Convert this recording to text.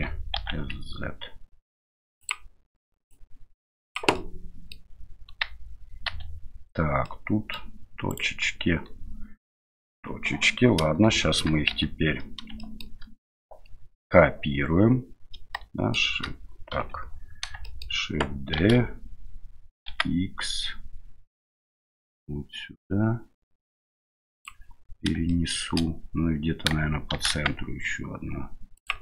is that. Так, тут точечки. Точечки. Ладно, сейчас мы их теперь копируем. Да, так, Shift-D, X. Вот сюда. Перенесу. Ну и где-то, наверное, по центру еще одна.